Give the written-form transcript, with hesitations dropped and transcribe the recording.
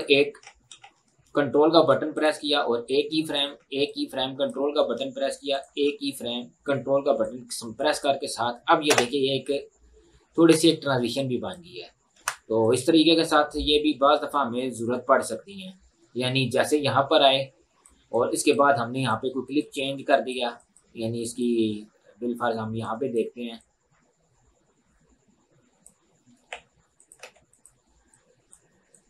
एक कंट्रोल का button press किया और एक की फ्रेम कंट्रोल का बटन प्रेस किया, एक की फ्रेम कंट्रोल का बटन प्रेस करके साथ अब ये देखिए ये एक थोड़ी सी एक ट्रांजिशन भी बन गई है। तो इस तरीके के साथ ये भी बाज़ दफ़ा हमें ज़रूरत पड़ सकती है, यानी जैसे यहाँ पर आए और इसके बाद हमने यहाँ पे कोई क्लिक चेंज कर दिया, यानी इसकी बिलफर्ज हम यहाँ पे देखते हैं